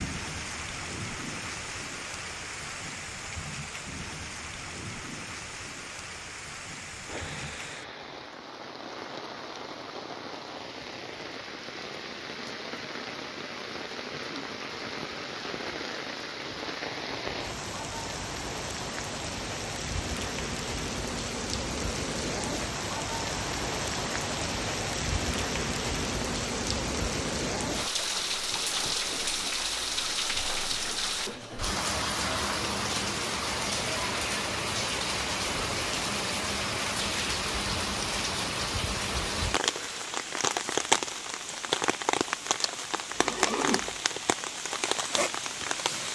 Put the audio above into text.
(no speech)